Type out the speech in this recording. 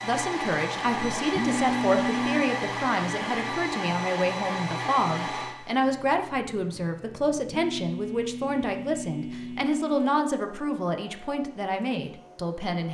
Thus encouraged, I proceeded to set forth the theory of the crime as it had occurred to me on my way home in the fog, and I was gratified to observe the close attention with which Thorndyke listened, and his little nods of approval at each point that I made. Pen in